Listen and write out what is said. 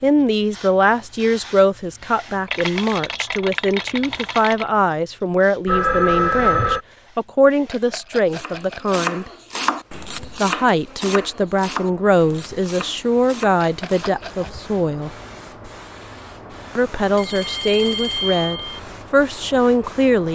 In these, the last year's growth is cut back in March to within 2 to 5 eyes from where it leaves the main branch, according to the strength of the kind. The height to which the bracken grows is a sure guide to the depth of soil. The petals are stained with red, first showing clearly